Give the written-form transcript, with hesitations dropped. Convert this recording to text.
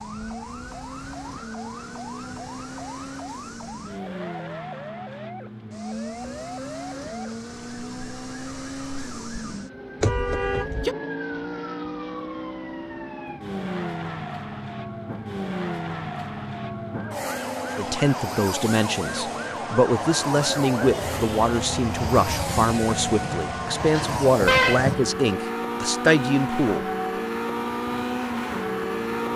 Tenth of those dimensions. But with this lessening width, the waters seemed to rush far more swiftly. Expanse of water, black as ink, a Stygian pool.